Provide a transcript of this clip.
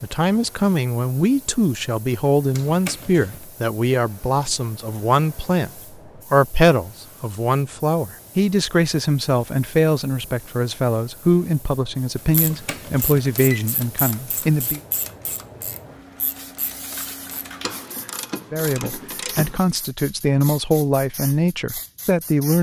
The time is coming when we too shall behold in one spirit that we are blossoms of one plant, or petals of one flower. He disgraces himself and fails in respect for his fellows, who, in publishing his opinions, employs evasion and cunning. In the variable, and constitutes the animal's whole life and nature, that the learned